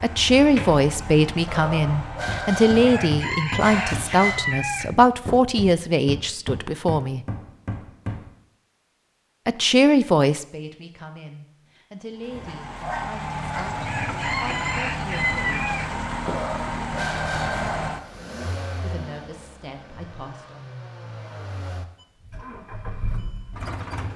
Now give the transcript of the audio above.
A cheery voice bade me come in, and a lady, inclined to stoutness, about 40 years of age, stood before me. A cheery voice bade me come in, and a lady, inclined to stoutness, about 40 years of age. With a nervous step, I passed on.